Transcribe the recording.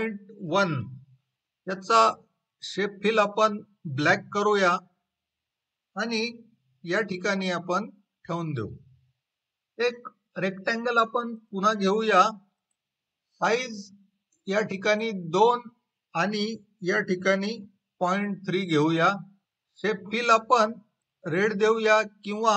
1 याचा shape fill आपण black करूया आणि या ठिकाणी आपण ठेवून देऊ. एक रेक्टँगल आपण पुन्हा घेऊया. साइज या ठिकाणी 2 आणि या ठिकाणी 0.3 घेऊया. शेप फिल आपण रेड देऊया किंवा